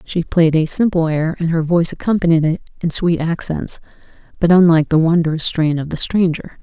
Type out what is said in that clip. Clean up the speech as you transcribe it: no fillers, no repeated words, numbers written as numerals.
She played a simple air, and her voice accompanied it in sweet accents, but unlike the wondrous strain of the stranger.